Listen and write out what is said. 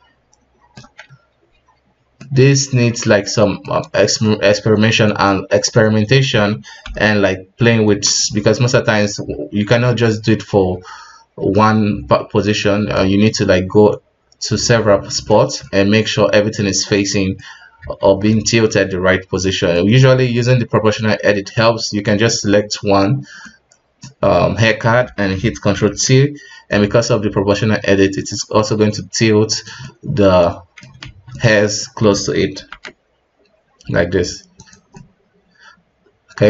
This needs like some experimentation and like playing with, because most of the times you cannot just do it for one position. You need to like go to several spots and make sure everything is facing or being tilted the right position. Usually using the proportional edit helps. You can just select one haircut and hit Ctrl T, and because of the proportional edit, it is also going to tilt the hairs close to it like this. Okay,